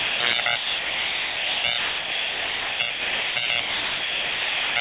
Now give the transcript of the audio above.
(no speech)